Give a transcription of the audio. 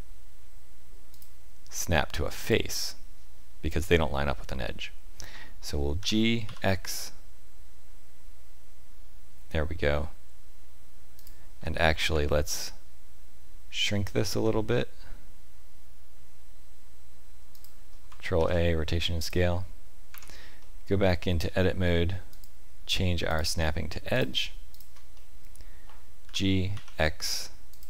snap to a face because they don't line up with an edge. So we'll G, X, there we go. And actually let's shrink this a little bit. Control A, rotation and scale. Go back into edit mode, change our snapping to edge. G, X,